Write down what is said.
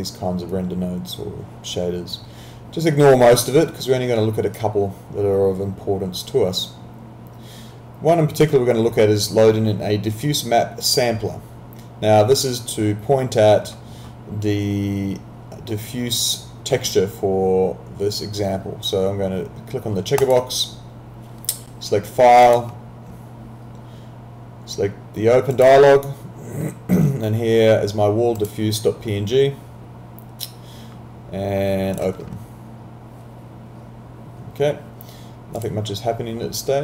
these kinds of render nodes or shaders. Just ignore most of it because we're only going to look at a couple that are of importance to us. One in particular we're going to look at is loading in a diffuse map sampler. Now this is to point at the diffuse texture for this example. So I'm going to click on the checker box, select File, select the Open dialog, and here is my wall diffuse.png, and open. Okay, nothing much is happening at this stage.